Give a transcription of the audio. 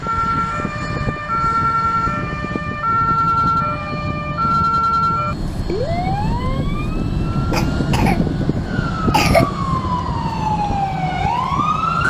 (no speech)